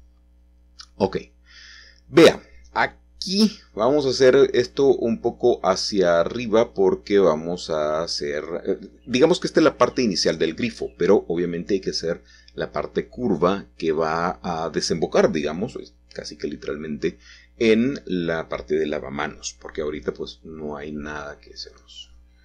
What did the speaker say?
Ok, vean, aquí vamos a hacer esto un poco hacia arriba porque vamos a hacer, digamos que esta es la parte inicial del grifo, pero obviamente hay que hacer la parte curva que va a desembocar, digamos, casi que literalmente, en la parte de lavamanos, porque ahorita pues no hay nada que se nos